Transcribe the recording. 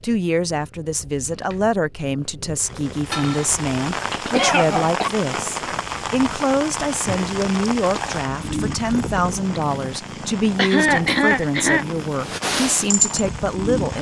2 years after this visit, a letter came to Tuskegee from this man, which read like this. Enclosed, I send you a New York draft for $10,000 to be used in furtherance of your work. He seemed to take but little